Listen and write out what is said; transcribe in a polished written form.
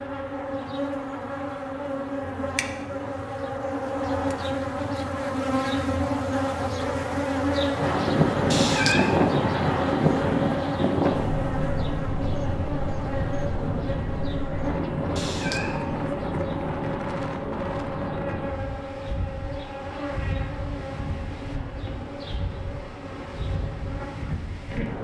(no speech)